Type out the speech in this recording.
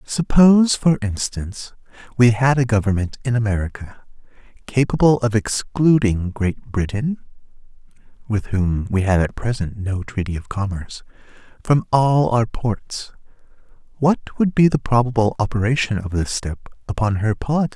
Suppose, for instance, we had a government in America capable of excluding Great Britain, with whom we have at present no treaty of commerce, from all our ports. What would be the probable operation of this step upon her policy?